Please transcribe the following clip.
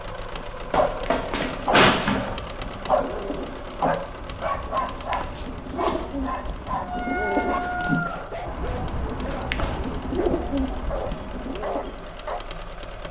(no speech)